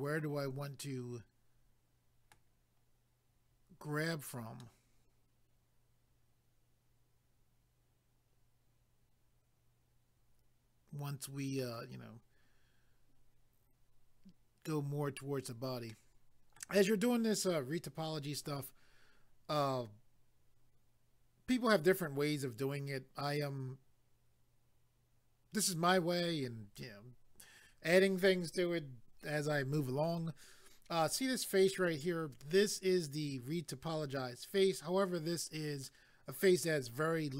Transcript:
where do I want to grab from? Once we, you know, go more towards the body. As you're doing this retopology stuff, people have different ways of doing it. This is my way, and you know, adding things to it as I move along. See this face right here? This is the retopologized face. However, this is a face that has very